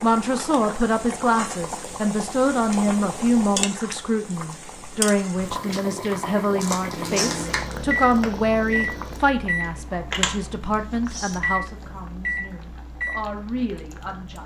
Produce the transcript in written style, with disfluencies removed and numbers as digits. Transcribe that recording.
Montresor put up his glasses and bestowed on him a few moments of scrutiny, during which the minister's heavily marked face took on the wary, fighting aspect which his department and the House of Commons knew are really unjust.